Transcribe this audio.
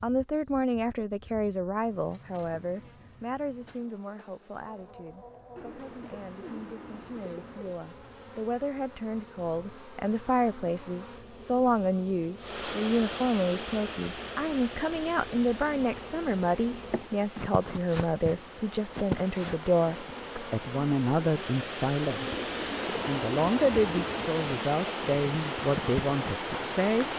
On the third morning after the Carries' arrival, however, matters assumed a more hopeful attitude. For Cousin Anne became discontinually cooler. The weather had turned cold, and the fireplaces, so long unused, were uniformly smoky. "I am coming out in the barn next summer, Muddy," Nancy called to her mother, who just then entered the door. At one another in silence, and the longer they did so without saying what they wanted to say,